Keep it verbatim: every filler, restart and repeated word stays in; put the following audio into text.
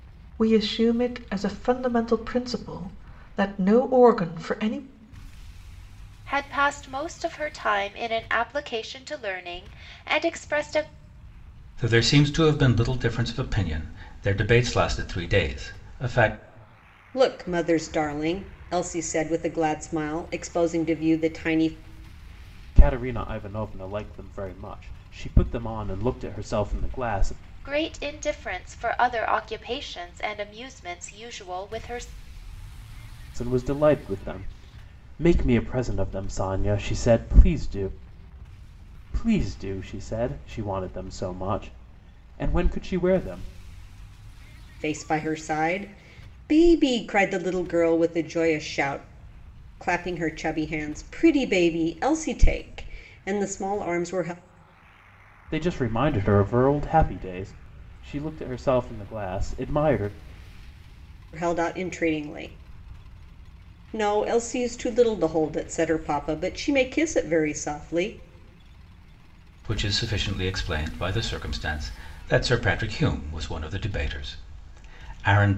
we assume it as a fundamental principle that no organ for any had passed most of her time in an application to learning and expressed a Though there seems to have been little difference of opinion, their debates lasted three days. A fact Look, mother's darling, Elsie said with a glad smile, exposing to view the tiny Katerina Ivanovna liked them very much. She put them on and looked at herself in the glass. Great indifference for other occupations and amusements usual with her and was delighted with them. Make me a present of them, Sonia, she said. Please do. Please do, she said. She wanted them so much. And when could she wear them? Face by her side. Baby, cried the little girl with a joyous shout, clapping her chubby hands. Pretty baby, Elsie take. And the small arms were held. They just reminded her of her old happy days. She looked at herself in the glass, admired her, held out entreatingly. No, Elsie is too little to hold it, said her papa, but she may kiss it very softly. Which is sufficiently explained by the circumstance that Sir Patrick Hume was one of the debaters. Aaron